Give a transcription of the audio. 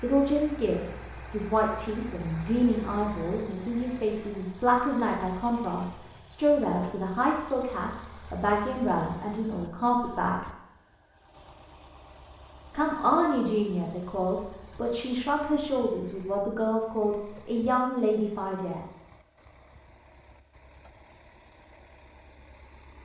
Little Jim's gift, his white teeth and gleaming eyeballs, making his face even blacker than night by contrast, strode out with a high silk hat, a baggy umbrella, and an old carpet bag. "Come on, Eugenia," they called, but she shrugged her shoulders with what the girls called a young ladyfied air.